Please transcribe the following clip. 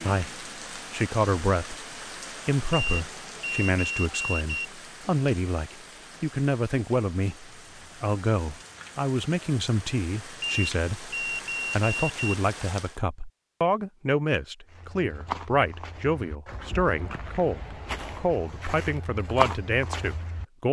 She caught her breath. "Improper," she managed to exclaim. "Unladylike. You can never think well of me. I'll go. I was making some tea," she said, "and I thought you would like to have a cup." Fog, no mist, clear, bright, jovial, stirring, cold, cold, piping for the blood to dance to.